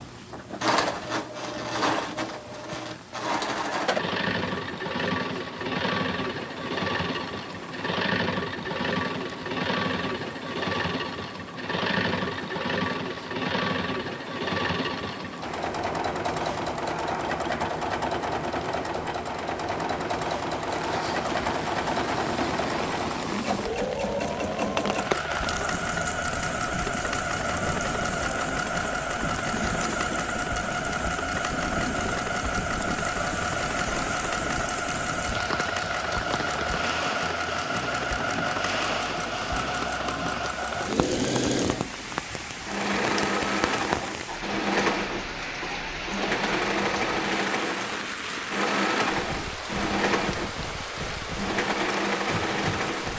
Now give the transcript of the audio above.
(no speech)